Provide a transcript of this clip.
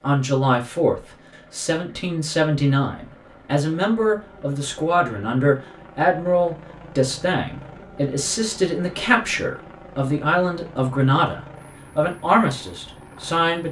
On July 4th, 1779, as a member of the squadron under Admiral d'Estaing, it assisted in the capture of the island of Grenada, of an armistice signed